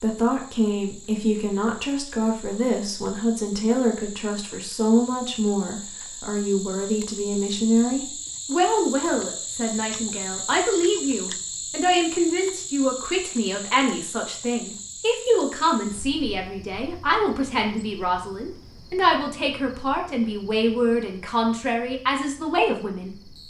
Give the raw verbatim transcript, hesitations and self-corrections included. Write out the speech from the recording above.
The thought came, if you cannot trust God for this, when Hudson Taylor could trust for so much more, are you worthy to be a missionary? Well, well, said Nightingale, I believe you, and I am convinced you acquit me of any such thing. If you will come and see me every day, I will pretend to be Rosalind, and I will take her part and be wayward and contrary, as is the way of women.